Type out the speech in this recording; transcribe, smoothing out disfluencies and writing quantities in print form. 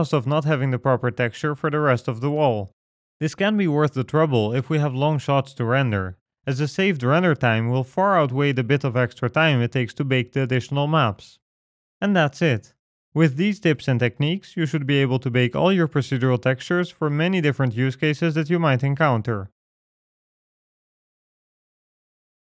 of not having the proper texture for the rest of the wall. This can be worth the trouble if we have long shots to render, as the saved render time will far outweigh the bit of extra time it takes to bake the additional maps. And that's it. With these tips and techniques, you should be able to bake all your procedural textures for many different use cases that you might encounter.